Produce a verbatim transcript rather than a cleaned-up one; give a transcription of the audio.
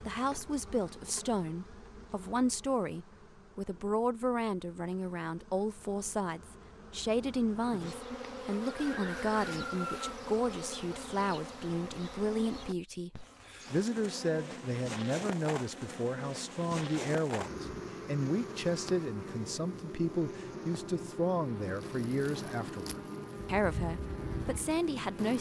The house was built of stone, of one story, with a broad veranda running around all four sides, shaded in vines, and looking on a garden in which gorgeous-hued flowers bloomed in brilliant beauty. Visitors said they had never noticed before how strong the air was, and weak-chested and consumptive people used to throng there for years afterward. Care of her, but Sandy had no